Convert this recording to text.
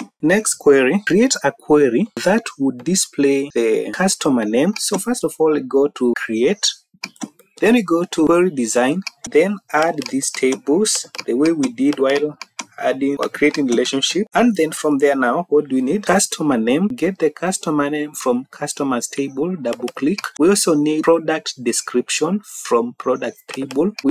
Next query, create a query that would display the customer name. So first of all, go to create, then we go to query design, then add these tables the way we did while adding or creating relationship. And then from there now, what do we need? Customer name. Get the customer name from customers table, double click. We also need product description from product table.